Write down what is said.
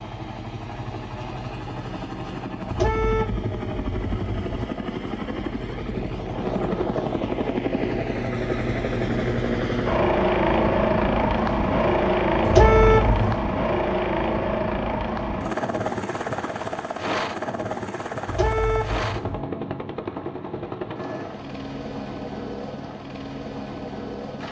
(no speech)